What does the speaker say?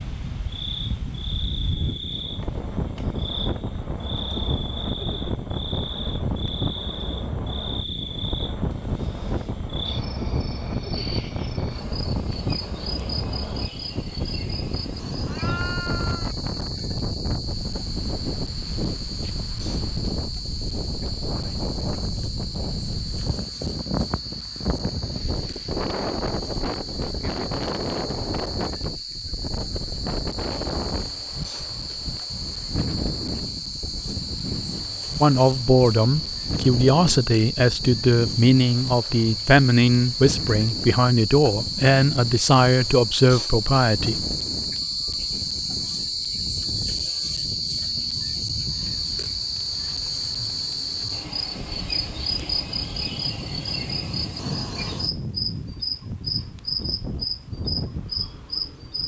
One of boredom, curiosity as to the meaning of the feminine whispering behind the door, and a desire to observe propriety.